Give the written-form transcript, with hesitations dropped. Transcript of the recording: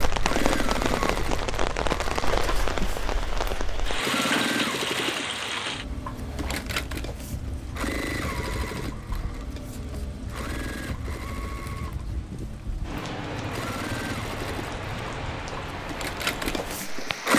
(no speech)